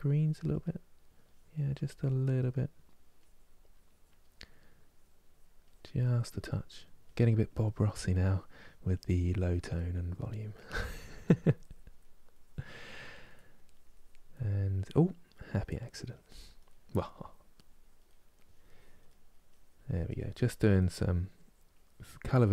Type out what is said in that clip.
greens a little bit. Yeah, just a little bit. Just a touch. Getting a bit Bob Rossy now with the low tone and volume. And, oh, happy accident. Well, there we go. Just doing some colour